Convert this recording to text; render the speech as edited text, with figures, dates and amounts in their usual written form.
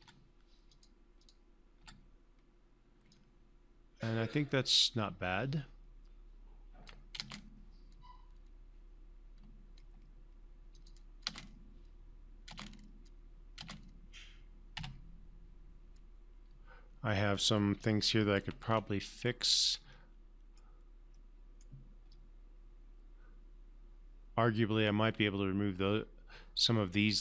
And I think that's not bad. I have some things here that I could probably fix. Arguably, I might be able to remove some of these